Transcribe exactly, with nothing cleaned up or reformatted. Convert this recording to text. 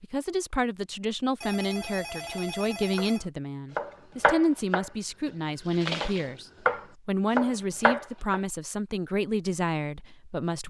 Because it is part of the traditional feminine character to enjoy giving in to the man, this tendency must be scrutinized when it appears. When one has received the promise of something greatly desired, but must